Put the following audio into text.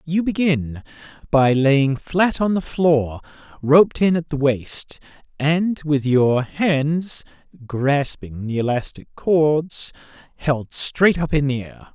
You begin by laying flat on the floor, roped in at the waist, and with your hands grasping the elastic cords held straight up in the air.